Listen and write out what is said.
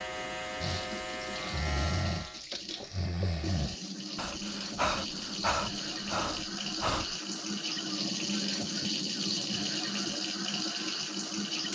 (no speech)